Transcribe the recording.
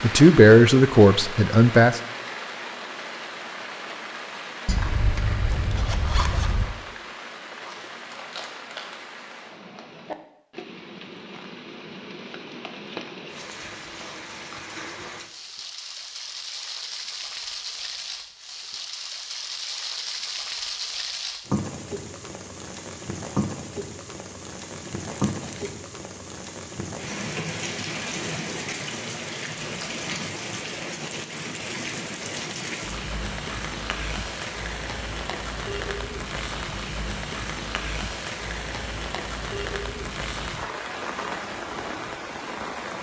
The two bearers of the corpse had unfastened.